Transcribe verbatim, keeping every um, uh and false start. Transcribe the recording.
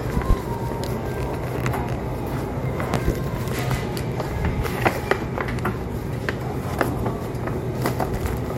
(no speech)